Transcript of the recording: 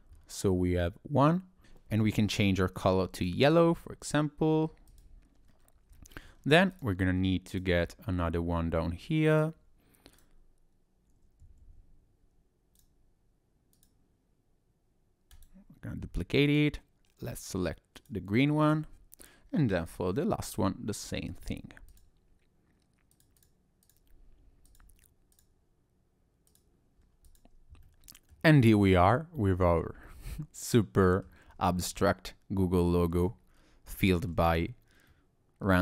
So we have 1, and we can change our color to yellow, for example. Then we're going to need to get another one down here. We're going to duplicate it. Let's select the green one. And then for the last one, the same thing. And here we are with our super abstract Google logo filled by